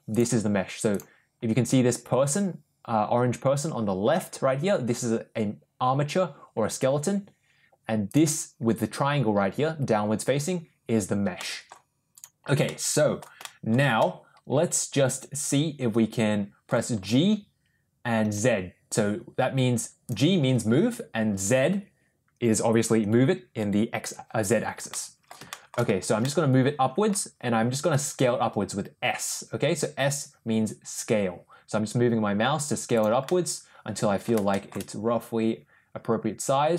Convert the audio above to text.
this is the mesh. So if you can see this person, orange person on the left right here, this is an armature or a skeleton. And this with the triangle right here, downwards facing, is the mesh. Okay, so now let's just see if we can press G and Z. So that means G means move and Z is obviously move it in the Z axis. Okay, so I'm just gonna move it upwards and I'm just gonna scale it upwards with S. Okay, so S means scale. So I'm just moving my mouse to scale it upwards until I feel like it's roughly appropriate size.